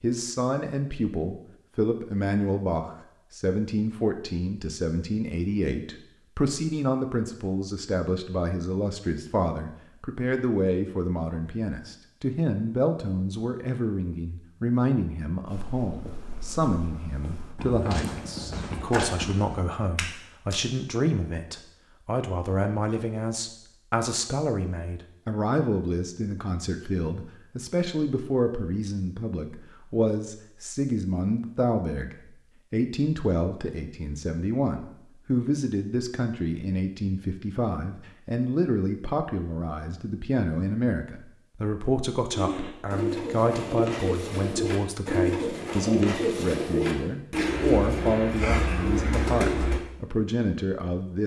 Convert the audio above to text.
His son and pupil, Philipp Emanuel Bach, 1714 to 1788, proceeding on the principles established by his illustrious father, prepared the way for the modern pianist. To him, bell tones were ever ringing, reminding him of home, summoning him to the heights. Of course I should not go home. I shouldn't dream of it. I'd rather earn my living as a scullery maid. A rival of Liszt in the concert field, especially before a Parisian public, was Sigismund Thalberg, 1812 to 1871, who visited this country in 1855 and literally popularized the piano in America. The reporter got up and, guided by the boy, went towards the cave. Was either refuge here or followed the offerings of the heart, a progenitor of this